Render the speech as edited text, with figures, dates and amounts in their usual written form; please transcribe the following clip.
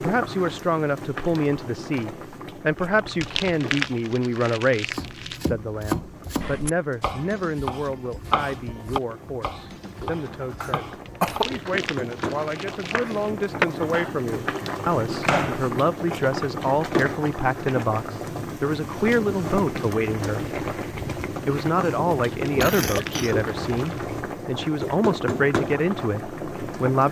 Perhaps you are strong enough to pull me into the sea, and perhaps you can beat me when we run a race, said the lamb. But never, never in the world will I be your horse. Then the toad said, Please wait a minute while I get a good long distance away from you. Alice, with her lovely dresses all carefully packed in a box, there was a queer little boat awaiting her. It was not at all like any other boat she had ever seen, and she was almost afraid to get into it, when La